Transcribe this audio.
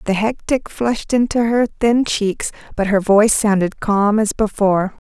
The hectic flushed into her thin cheeks, but her voice sounded calm as before.